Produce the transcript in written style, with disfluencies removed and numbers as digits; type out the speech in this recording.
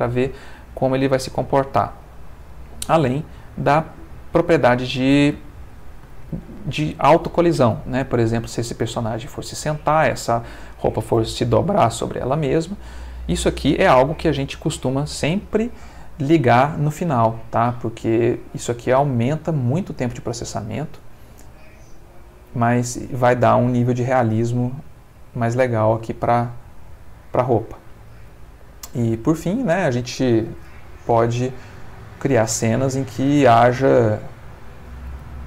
para ver como ele vai se comportar. Além da propriedade de autocolisão, né? Por exemplo, se esse personagem for se sentar, essa roupa for se dobrar sobre ela mesma. Isso aqui é algo que a gente costuma sempre ligar no final, tá? Porque isso aqui aumenta muito o tempo de processamento, mas vai dar um nível de realismo mais legal aqui para a roupa. E por fim, né, a gente pode criar cenas em que haja